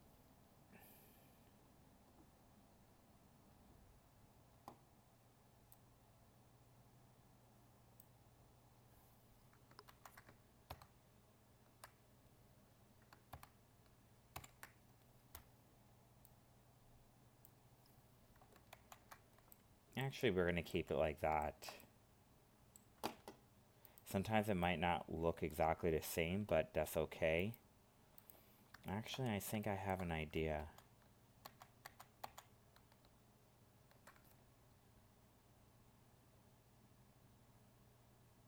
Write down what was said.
Actually, we're going to keep it like that. Sometimes it might not look exactly the same, but that's okay. Actually, I think I have an idea.